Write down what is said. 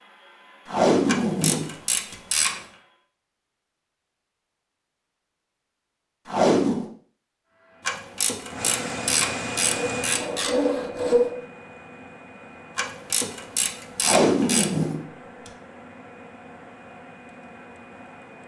(no speech)